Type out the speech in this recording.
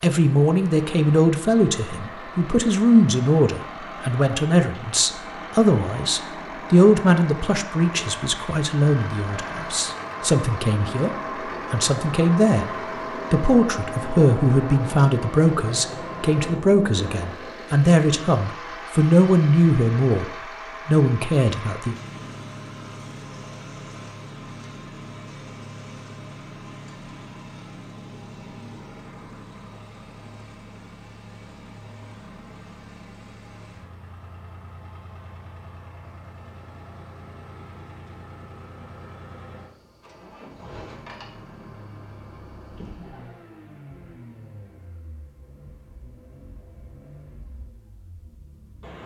Every morning there came an old fellow to him, who put his rooms in order, and went on errands. Otherwise, the old man in the plush breeches was quite alone in the old house. Something came here, and something came there. The portrait of her who had been found at the broker's came to the broker's again, and there it hung, for no one knew her more. No one cared about the...